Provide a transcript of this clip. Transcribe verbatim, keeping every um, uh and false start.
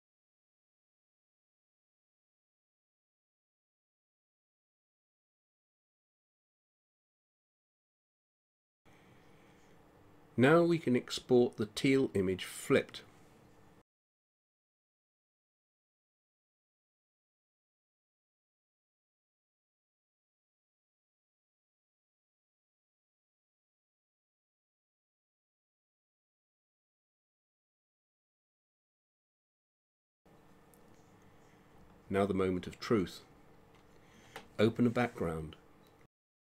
Now we can export the teal image flipped. Now the moment of truth. Open a background.